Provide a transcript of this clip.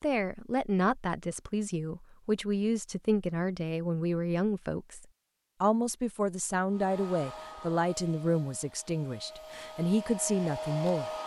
There, let not that displease you, which we used to think in our day when we were young folks. Almost before the sound died away, the light in the room was extinguished, and he could see nothing more.